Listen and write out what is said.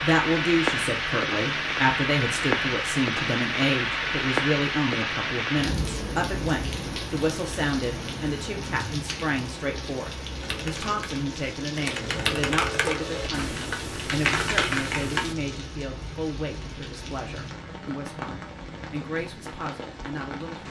"That will do," she said curtly, after they had stood for what seemed to them an age, but was really only a couple of minutes. Up it went. The whistle sounded, and the two captains sprang straight forth. Miss Thompson had taken a name, but had not stated their punishment, and it was certain that they would be made to feel the full weight of their displeasure and whispering. And Grace was puzzled, and not a little